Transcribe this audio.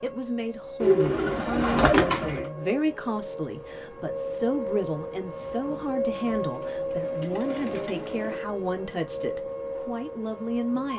It was made wholly of fine porcelain, very costly, but so brittle and so hard to handle that one had to take care how one touched it. Quite lovely and mild.